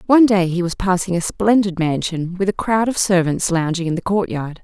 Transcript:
One day he was passing a splendid mansion with a crowd of servants lounging in the courtyard.